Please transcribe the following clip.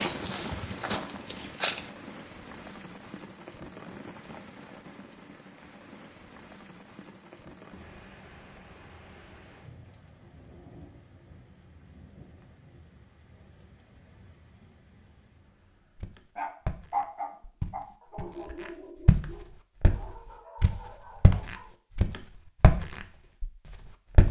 (no speech)